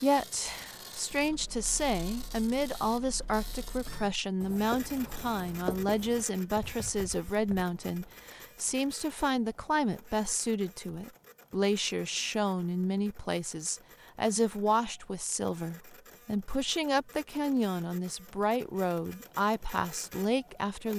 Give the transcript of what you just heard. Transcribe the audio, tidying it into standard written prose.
Yet, strange to say, amid all this Arctic repression, the mountain pine on ledges and buttresses of Red Mountain seems to find the climate best suited to it. Glaciers shone in many places, as if washed with silver. And pushing up the cañon on this bright road, I passed lake after